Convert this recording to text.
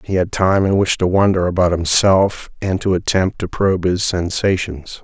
He had time in which to wonder about himself and to attempt to probe his sensations.